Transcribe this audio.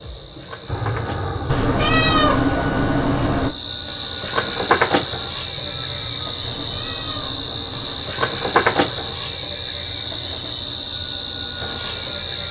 (no speech)